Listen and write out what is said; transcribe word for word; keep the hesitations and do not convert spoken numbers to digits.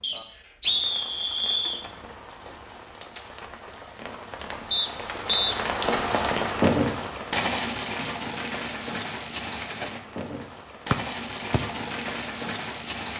(no speech)